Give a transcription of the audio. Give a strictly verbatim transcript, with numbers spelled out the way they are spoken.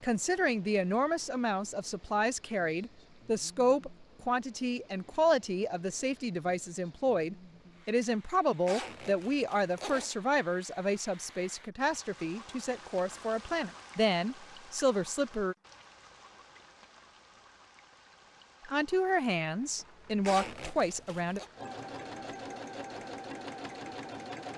Considering the enormous amounts of supplies carried, the scope, quantity, and quality of the safety devices employed, it is improbable that we are the first survivors of a subspace catastrophe to set course for a planet. Then, Silver Slipper onto her hands and walked twice around it.